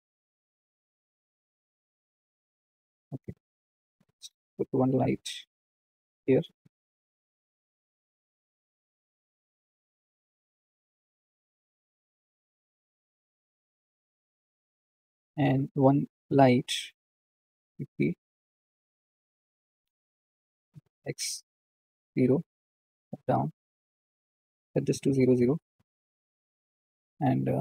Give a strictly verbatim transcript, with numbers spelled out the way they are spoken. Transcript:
Okay, put one light here. And one light, okay, x zero down, set this to zero zero, and uh,